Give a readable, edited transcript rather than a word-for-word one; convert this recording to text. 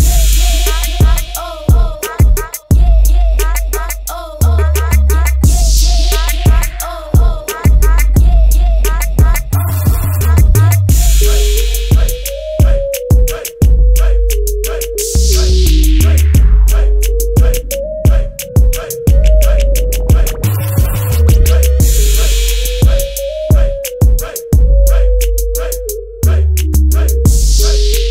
(no speech)